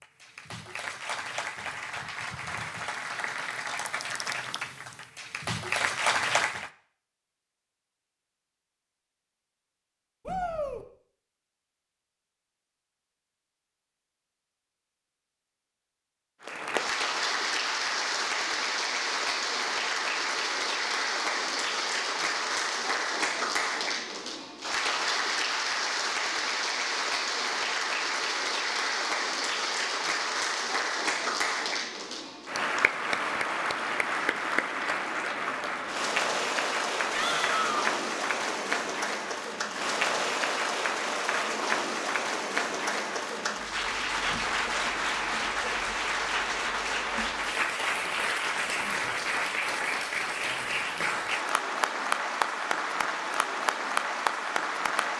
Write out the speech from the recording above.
(no speech)